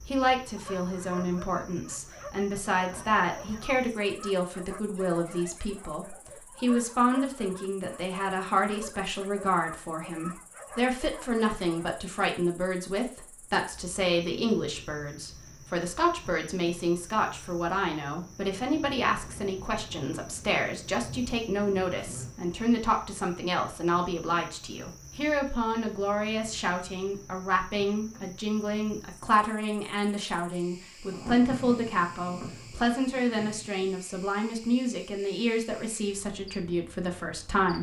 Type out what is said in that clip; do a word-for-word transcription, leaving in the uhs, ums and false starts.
He liked to feel his own importance, and besides that, he cared a great deal for the goodwill of these people. He was fond of thinking that they had a hearty special regard for him. "They're fit for nothing but to frighten the birds with, that's to say, the English birds. For the Scotch birds may sing Scotch for what I know, but if anybody asks any questions upstairs, just you take no notice, and turn the talk to something else, and I'll be obliged to you." Hereupon a glorious shouting, a rapping, a jingling, a clattering, and a shouting, with plentiful da capo, pleasanter than a strain of sublimest music in the ears that receive such a tribute for the first time.